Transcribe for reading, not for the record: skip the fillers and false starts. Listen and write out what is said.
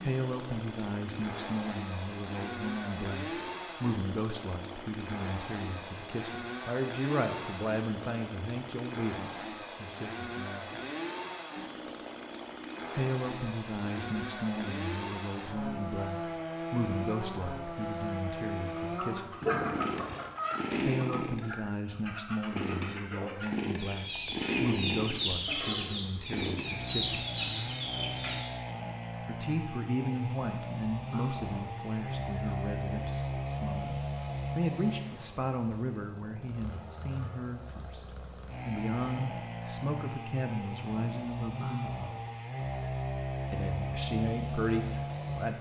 Hale opened his eyes next morning, and there was old Nan Blythe moving ghost-like through the dim interior to the kitchen. "Heard you right for blabbing things that ain't your business," he said with an air. Hale opened his eyes next morning, and there was old Nan Blythe moving ghost-like through the dim interior to the kitchen. Hale opened his eyes next morning, and there was old Nan Blythe moving ghost-like through the dim interior to the kitchen. Her teeth were even and white, and most of them flashed when her red lips smiled. They had reached the spot on the river where he had seen her first, and beyond, the smoke of the cabin was rising above the window. "If she ain't pretty,